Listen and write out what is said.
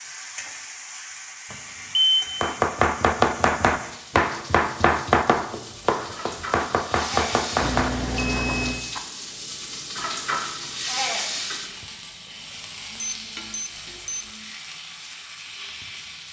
(no speech)